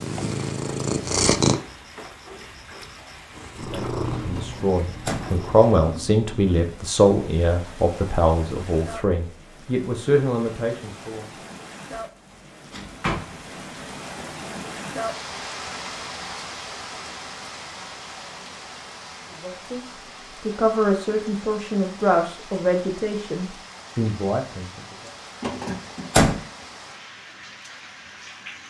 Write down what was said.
Destroyed, and Cromwell seemed to be left the sole heir of the powers of all three. Yet with certain limitations for... to cover a certain portion of grass or vegetation.